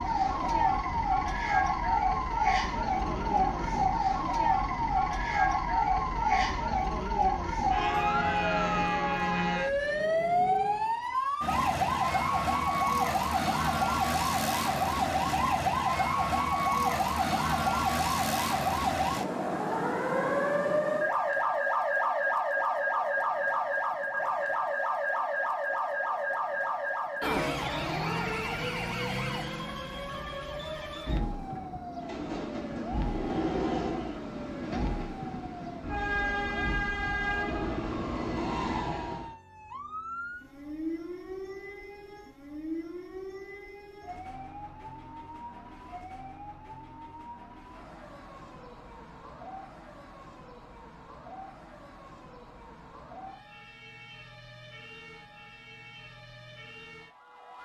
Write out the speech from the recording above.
(no speech)